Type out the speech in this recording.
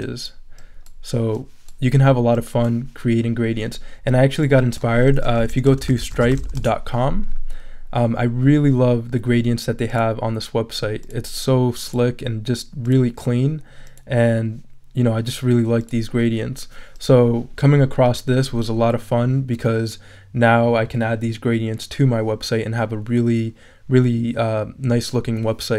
is. So you can have a lot of fun creating gradients. And I actually got inspired. If you go to stripe.com, I really love the gradients that they have on this website. It's so slick and just really clean. And you know, I just really like these gradients. So coming across this was a lot of fun because now I can add these gradients to my website and have a really nice looking website.